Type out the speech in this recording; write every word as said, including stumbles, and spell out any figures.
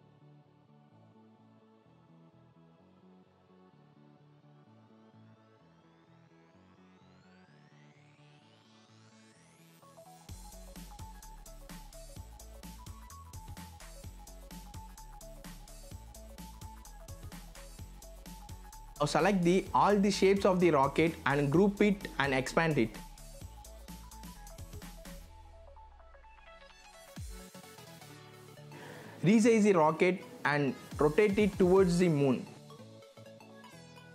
Now select the all the shapes of the rocket and group it and expand it. Resize the rocket and rotate it towards the moon.